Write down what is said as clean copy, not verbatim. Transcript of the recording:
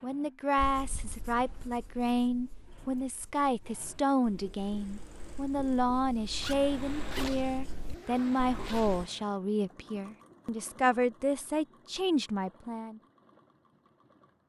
When the grass is ripe like grain, when the scythe is stoned again, when the lawn is shaven clear, then my whole shall reappear. When discovered this, I changed my plan.